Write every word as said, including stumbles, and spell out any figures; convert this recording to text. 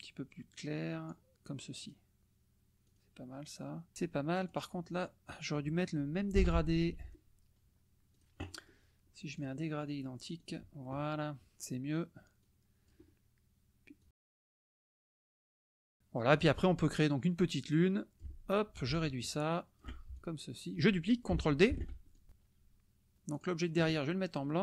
petit peu plus clair, comme ceci. C'est pas mal ça. C'est pas mal. Par contre là, j'aurais dû mettre le même dégradé. Si je mets un dégradé identique, voilà, c'est mieux. Voilà, puis après on peut créer donc une petite lune. Hop, je réduis ça, comme ceci. Je duplique, contrôle D. Donc l'objet de derrière, je vais le mettre en blanc.